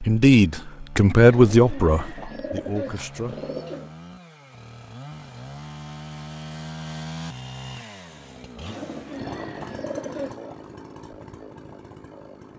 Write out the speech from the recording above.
Indeed, compared with the opera, the orchestra